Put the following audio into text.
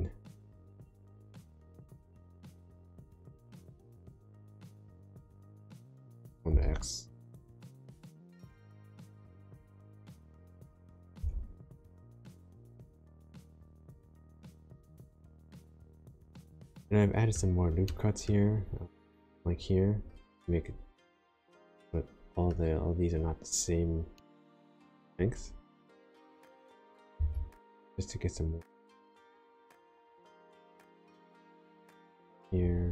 on X. And I've added some more loop cuts here, like here, to make it, but all these are not the same length, just to get some more here.